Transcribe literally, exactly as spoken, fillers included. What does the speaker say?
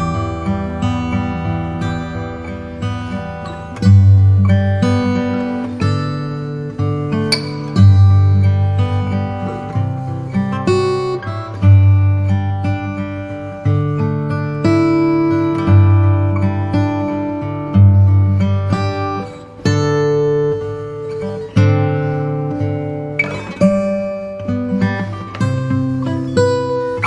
(no speech)